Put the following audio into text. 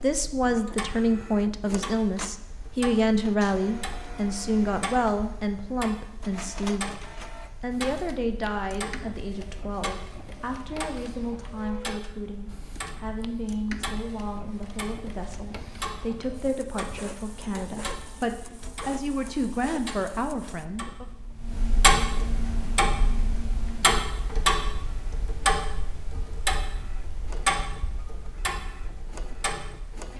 This was the turning point of his illness. He began to rally, and soon got well and plump and sleek, and the other day died at the age of 12, after a reasonable time for recruiting. Having been so long in the hull of the vessel, they took their departure for Canada. But as you were too grand for our friend...